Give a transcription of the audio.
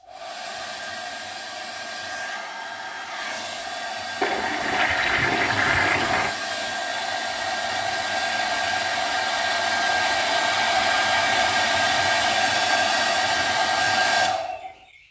(no speech)